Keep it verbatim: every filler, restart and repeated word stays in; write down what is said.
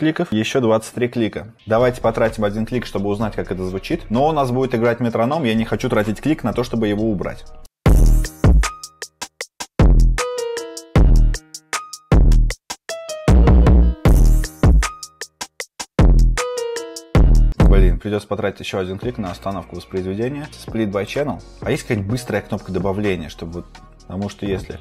кликов, еще двадцать три клика. Давайте потратим один клик, чтобы узнать, как это звучит. Но у нас будет играть метроном, я не хочу тратить клик на то, чтобы его убрать. Блин, придется потратить еще один клик на остановку воспроизведения. Split by channel. А есть какая-нибудь быстрая кнопка добавления, чтобы... Потому что если